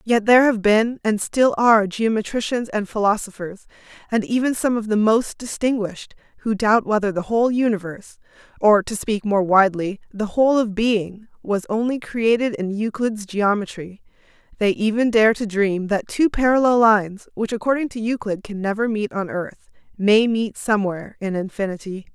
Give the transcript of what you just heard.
Yet there have been, and still are, geometricians and philosophers, and even some of the most distinguished, who doubt whether the whole universe, or to speak more widely, the whole of being, was only created in Euclid's geometry. They even dare to dream that two parallel lines, which according to Euclid can never meet on Earth, may meet somewhere in infinity.